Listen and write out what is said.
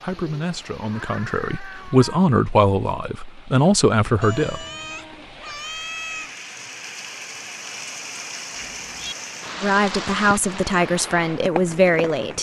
Hypermnestra, on the contrary, was honored while alive, and also after her death. Arrived at the house of the tiger's friend, it was very late.